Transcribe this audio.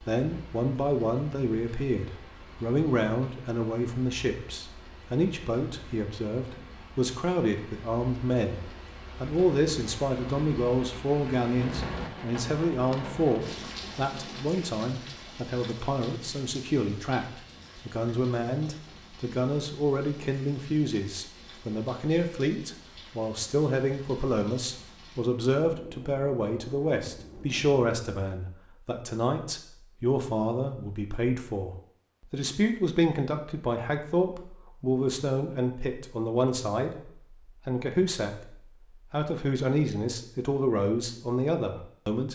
Then one by one they reappeared, rowing round and away from the ships, and each boat, he observed, was crowded with armed men, and all this in spite of Don Miguel's 4 galleons and his heavily armed fort that at one time had held the pirates so securely trapped. The guns were manned, the gunners already kindling fuses, when the buccaneer fleet, while still heading for Palomas, was observed to bear away to the west. "Be sure, Esteban, that tonight your father will be paid for." The dispute was being conducted by Hagthorpe, Wolverstone, and Pitt on the one side, and Cahusac, out of whose uneasiness it all arose, on the other.